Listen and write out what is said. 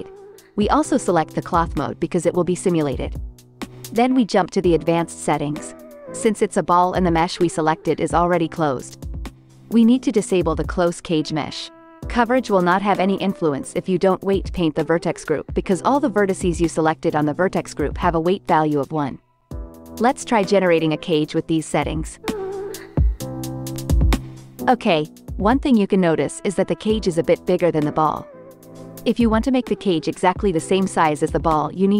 We also select the cloth mode because it will be simulated. Then we jump to the advanced settings. Since it's a ball and the mesh we selected is already closed, we need to disable the close cage mesh. Coverage will not have any influence if you don't weight paint the vertex group because all the vertices you selected on the vertex group have a weight value of 1. Let's try generating a cage with these settings. Okay, one thing you can notice is that the cage is a bit bigger than the ball. If you want to make the cage exactly the same size as the ball, you need